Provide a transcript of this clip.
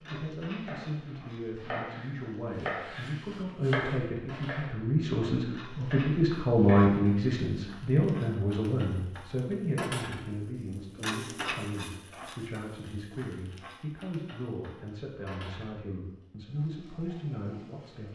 There's a lot that seems to be in its usual way, and we could not overtake it if we had the resources of the biggest coal mine in existence. The old man was alone, so when he had entered in obedience to Khalid, which answered his query, he closed the door and sat down beside him. So he was supposed to know what steps